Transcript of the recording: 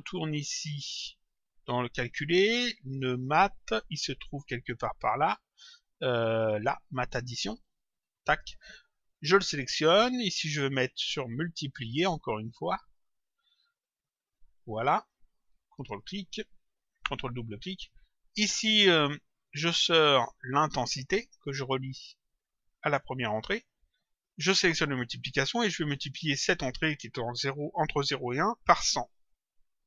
On tourne ici dans le calculer, le math, il se trouve quelque part par là. Là, math addition. Tac. Je le sélectionne. Ici, je vais mettre sur multiplier, encore une fois. Voilà. CTRL-clic. CTRL-double-clic. Ici, je sors l'intensité, que je relie à la première entrée. Je sélectionne la multiplication et je vais multiplier cette entrée qui est entre 0 et 1 par 100.